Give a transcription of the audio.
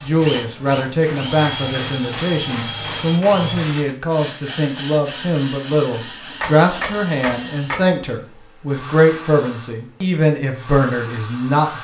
Julius, rather taken aback by this invitation, from one whom he had cause to think loved him but little, grasped her hand and thanked her with great fervency. "Even if Bernard is not